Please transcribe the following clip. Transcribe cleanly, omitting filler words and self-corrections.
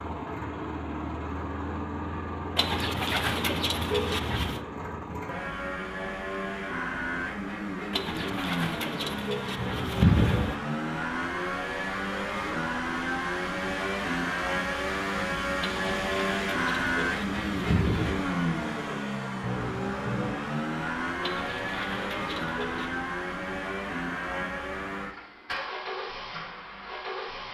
(no speech)